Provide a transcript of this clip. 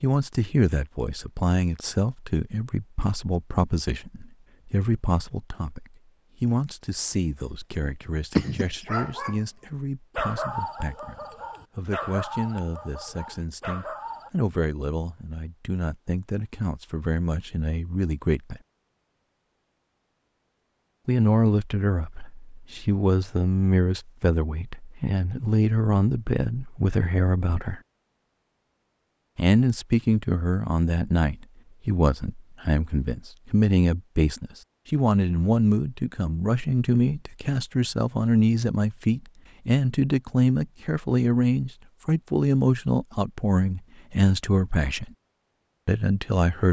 He wants to hear that voice applying itself to every possible proposition, to every possible topic. He wants to see those characteristic gestures against every possible background. Of the question of the sex instinct, I know very little, and I do not think that accounts for very much in a really great way. Leonora lifted her up. She was the merest featherweight, and laid her on the bed with her hair about her. And in speaking to her on that night, he wasn't, I am convinced, committing a baseness. She wanted in one mood to come rushing to me, to cast herself on her knees at my feet, and to declaim a carefully arranged, frightfully emotional outpouring as to her passion. Until I heard